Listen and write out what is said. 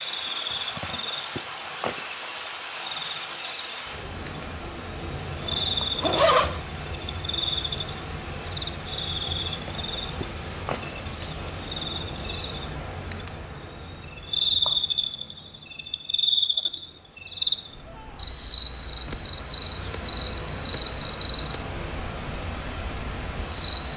(no speech)